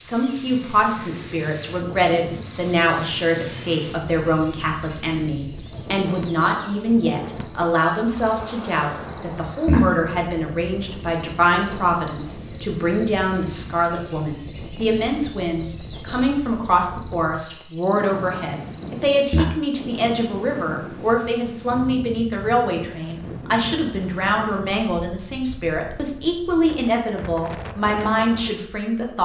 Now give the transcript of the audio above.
Some few Protestant spirits regretted the now assured escape of their Roman Catholic enemy, and would not even yet allow themselves to doubt that the whole murder had been arranged by divine providence to bring down the Scarlet Woman. The immense wind, coming from across the forest, roared overhead. "If they had taken me to the edge of a river, or if they had flung me beneath a railway train, I should have been drowned or mangled in the same spirit. It was equally inevitable my mind should frame the thought